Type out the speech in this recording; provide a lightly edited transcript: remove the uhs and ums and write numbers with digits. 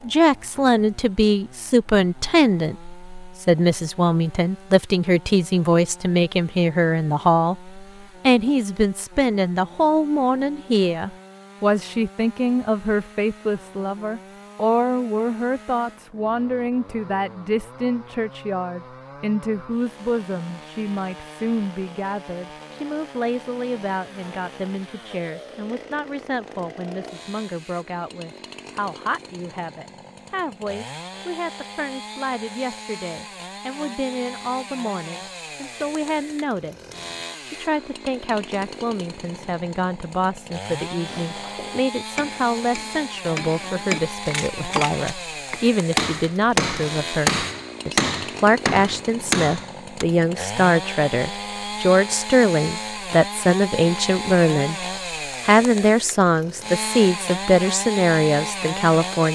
"Jack's learning to be superintendent," said Mrs. Wilmington, lifting her teasing voice to make him hear her in the hall. "And he's been spending the whole morning here." Was she thinking of her faithless lover, or were her thoughts wandering to that distant churchyard, into whose bosom she might soon be gathered? She moved lazily about and got them into chairs, and was not resentful when Mrs. Munger broke out with, "How hot you have it!" "Have we? We had the furnace lighted yesterday, and we've been in all the morning, and so we hadn't noticed." She tried to think how Jack Wilmington's having gone to Boston for the evening made it somehow less censurable for her to spend it with Lyra, even if she did not approve of her. Clark Ashton Smith, the young star-treader, George Sterling, that son of ancient Merlin, have in their songs the seeds of better scenarios than California.